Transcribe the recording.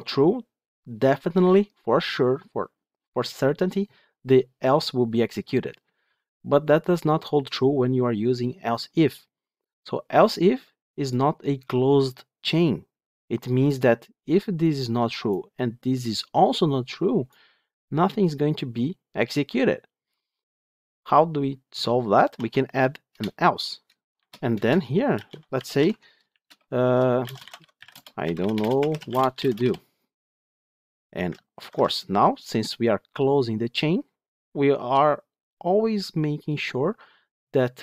true, definitely, for sure, for certainty, the else will be executed. But that does not hold true when you are using else if. So else if is not a closed chain. It means that if this is not true and this is also not true, nothing is going to be executed. How do we solve that? We can add an else. And then here, let's say, I don't know what to do. And of course, now, since we are closing the chain, we are always making sure that